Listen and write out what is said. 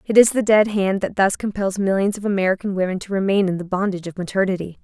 It is the dead hand that thus compels millions of American women to remain in the bondage of maternity.